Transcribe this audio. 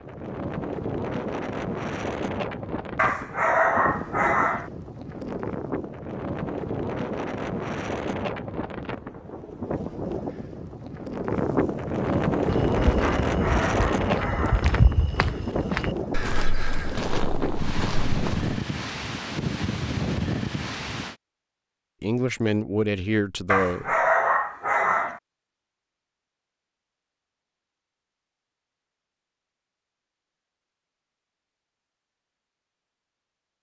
Englishmen would adhere to the